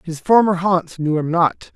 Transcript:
His former haunts knew him not.